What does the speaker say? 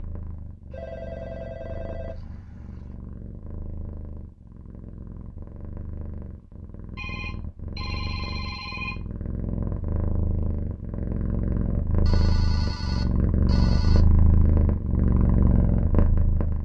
(no speech)